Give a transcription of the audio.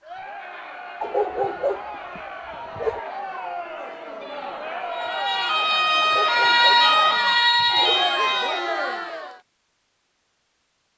(no speech)